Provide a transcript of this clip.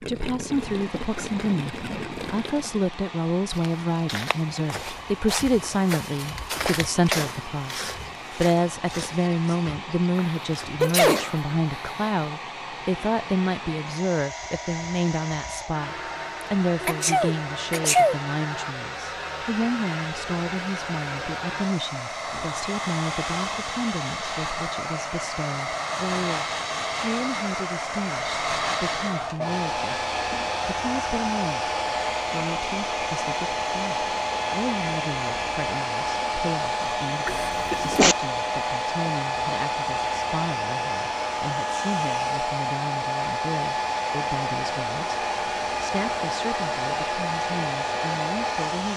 After passing through the Porte-Saint-Denis, Athos looked at Raoul's way of riding and observed. They proceeded silently to the center of the place, but as at this very moment the moon had just emerged from behind a cloud, they thought they might be observed if they remained on that spot, and therefore regained the shade of the lime trees. The young man stored in his mind the admonition lest he admired the delicate tenderness with which it was bestowed. Raoul knew how to distinguish the kind from loyalty, but he was but a man. Loyalty is the gift of God. All another word for Aramis, pale and angry, suspecting that D'Artagnan had acted as a spy on him, and had seen him with Madame de Longueville. By these words, snapped the serpent boy between his hands, and then folding his